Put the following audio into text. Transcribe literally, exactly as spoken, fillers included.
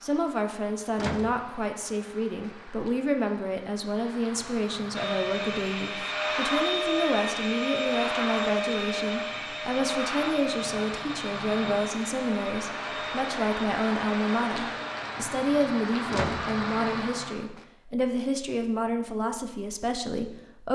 Some of our friends thought it not quite safe reading, but we remember it as one of the inspirations of our workaday youth. Returning from the West immediately after my graduation, I was for ten years or so a teacher of young girls in seminaries, much like my own alma mater. The study of medieval and modern history, and of the history of modern philosophy especially,